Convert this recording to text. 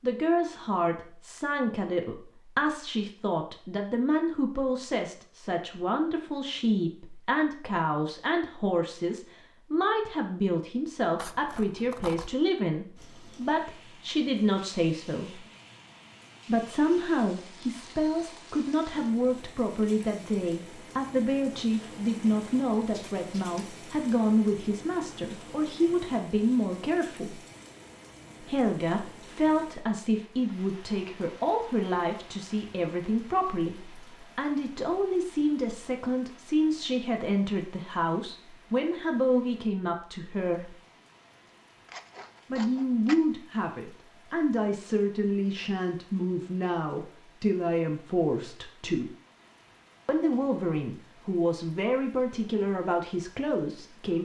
The girl's heart sank a little as she thought that the man who possessed such wonderful sheep and cows and horses might have built himself a prettier place to live in, but she did not say so. But somehow his spells could not have worked properly that day, as the bear chief did not know that Red Mouth had gone with his master, or he would have been more careful. Helga felt as if it would take her all her life to see everything properly, and it only seemed a second since she had entered the house when Haboghi came up to her. "But you would have it, and I certainly shan't move now till I am forced to." When the Wolverine, who was very particular about his clothes, came